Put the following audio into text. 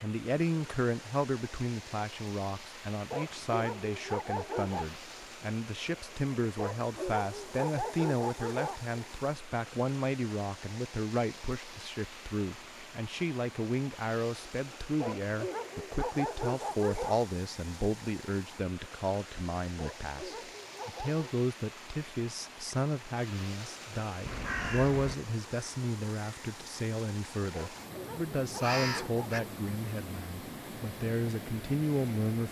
and the eddying current held her between the clashing rocks, and on each side they shook and thundered, and the ship's timbers were held fast. Then Athena with her left hand thrust back one mighty rock, and with her right pushed the ship through, and she like a winged arrow sped through the air, but quickly tell forth all this, and boldly urged them to call to mind their past. The tale goes that Tiphys, son of Hagnias, died, nor was it his destiny thereafter to sail any further. Never does silence hold that grim headland, but there is a continual murmur